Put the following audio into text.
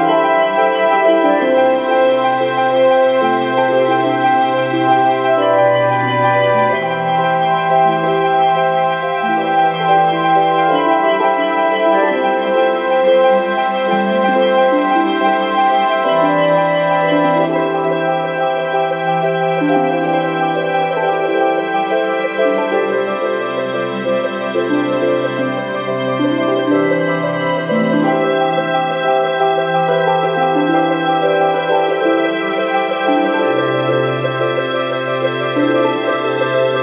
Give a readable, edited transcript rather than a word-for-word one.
(no speech)